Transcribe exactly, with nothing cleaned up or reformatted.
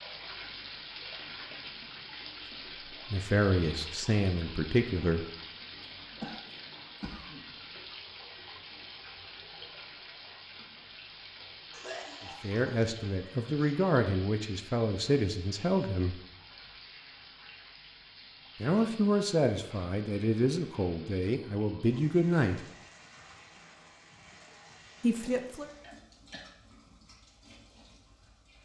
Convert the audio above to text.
Nefarious Sam in particular. A fair estimate of the regard in which his fellow citizens held him. Now, if you are satisfied that it is a cold day, I will bid you good night. He flip flip.